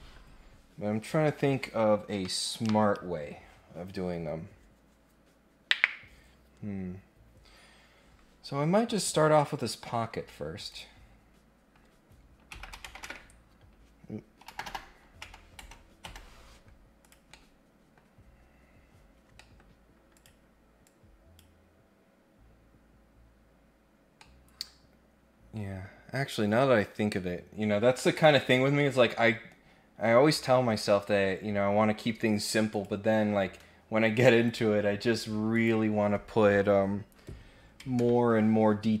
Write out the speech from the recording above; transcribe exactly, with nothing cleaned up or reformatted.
But I'm trying to think of a smart way of doing them. Hmm. So I might just start off with this pocket first. Yeah, actually, now that I think of it, you know, that's the kind of thing with me. It's like I, I always tell myself that, you know, I want to keep things simple, but then like when I get into it, I just really want to put um, more and more detail